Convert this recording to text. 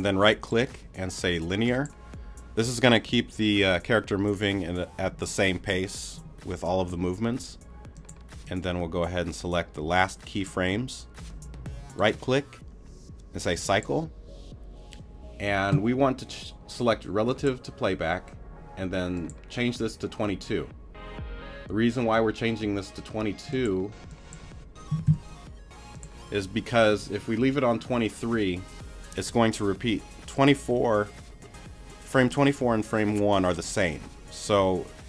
Then right click and say linear. This is going to keep the character moving at the same pace with all of the movements. And then we'll go ahead and select the last keyframes. Right click and say cycle. And we want to select relative to playback and then change this to 22. The reason why we're changing this to 22 is because if we leave it on 23, it's going to repeat. Frame 24 and frame 1 are the same. So